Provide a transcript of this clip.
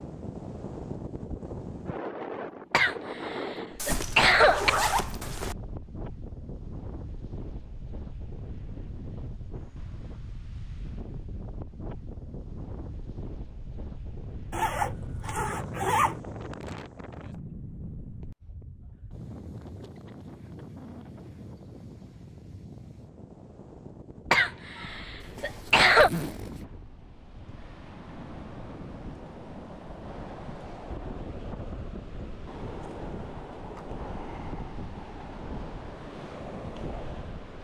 (no speech)